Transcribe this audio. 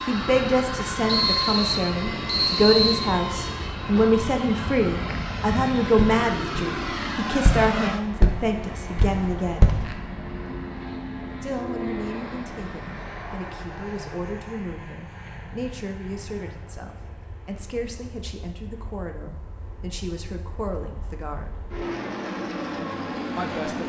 He begged us to send for the commissary, to go to his house, and when we set him free, I thought he would go mad with joy. He kissed our hands and thanked us again and again. Still, when her name had been taken, and a keeper was ordered to remove her, nature reasserted itself, and scarcely had she entered the corridor than she was heard quarrelling with the guard. My best